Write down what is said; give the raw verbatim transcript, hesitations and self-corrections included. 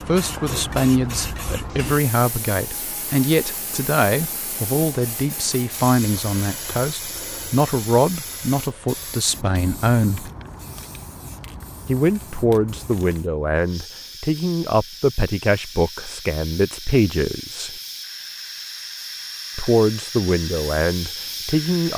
First were the Spaniards at every harbour gate, and yet today, of all their deep-sea findings on that coast, not a rod, not a foot does Spain own. He went towards the window and, taking up the petty cash book, scanned its pages. Towards the window and, taking